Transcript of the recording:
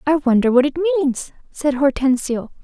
"I wonder what it means," said Hortensio.